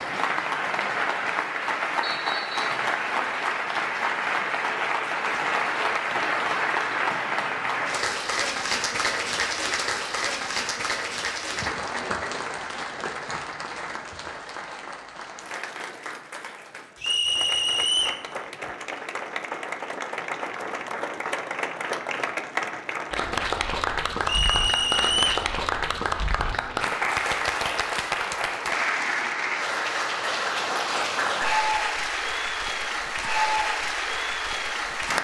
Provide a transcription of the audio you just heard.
(no speech)